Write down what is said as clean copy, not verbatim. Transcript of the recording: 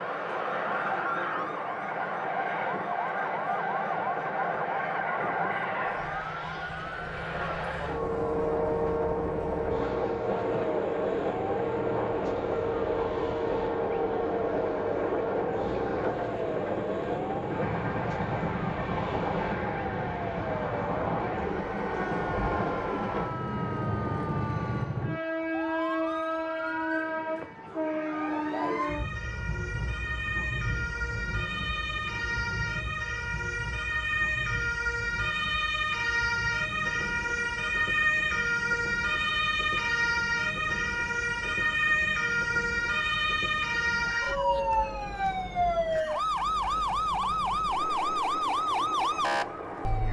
(no speech)